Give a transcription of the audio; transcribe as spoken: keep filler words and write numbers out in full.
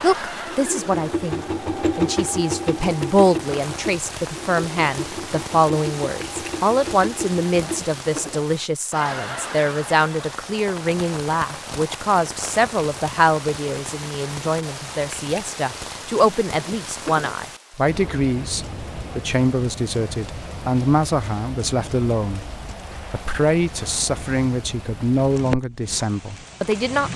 Look, this is what I think. And she seized the pen boldly and traced with a firm hand the following words. All at once, in the midst of this delicious silence, there resounded a clear, ringing laugh, which caused several of the halberdiers in the enjoyment of their siesta to open at least one eye. By degrees, the chamber was deserted, and Mazarin was left alone, a prey to suffering which he could no longer dissemble. But they did not